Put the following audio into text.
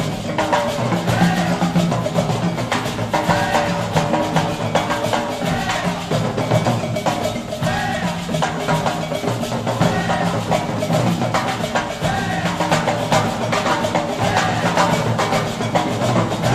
(no speech)